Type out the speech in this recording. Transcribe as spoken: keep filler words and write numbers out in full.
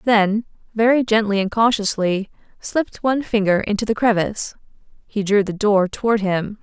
Then, very gently and cautiously, slipped one finger into the crevice. He drew the door toward him.